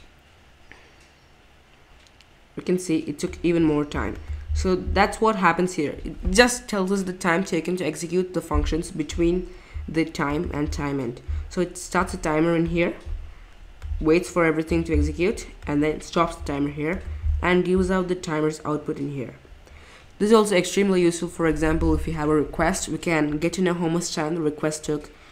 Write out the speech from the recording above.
You can see it took even more time. So that's what happens here. It just tells us the time taken to execute the functions between the time and time end. So it starts a timer in here, waits for everything to execute, and then stops the timer here and gives out the timer's output in here. This is also extremely useful. For example, if you have a request, we can get to know how much time the request took